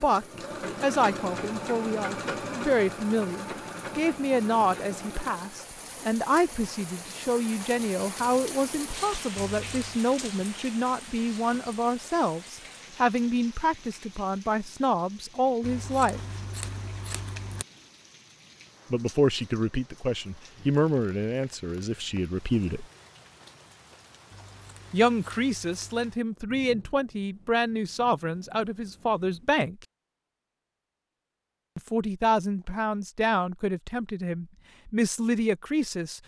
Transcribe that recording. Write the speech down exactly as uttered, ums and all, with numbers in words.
Buck, as I call him, for we are very familiar, gave me a nod as he passed, and I proceeded to show Eugenio how it was impossible that this nobleman should not be one of ourselves, having been practised upon by snobs all his life. But before she could repeat the question, he murmured an answer as if she had repeated it. Young Croesus lent him three and twenty brand-new sovereigns out of his father's bank. Forty thousand pounds down could have tempted him. Miss Lydia Croesus